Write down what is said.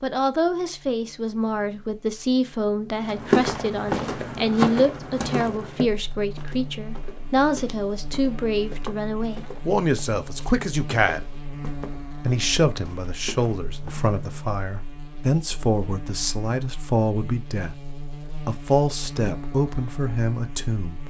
But although his face was marred with the sea foam that had crusted on it, and he looked a terrible, fierce, great creature, Nausicaa was too brave to run away. "Warm yourself as quick as you can." And he shoved him by the shoulders in front of the fire. Thenceforward the slightest fall would be death. A false step opened for him a tomb.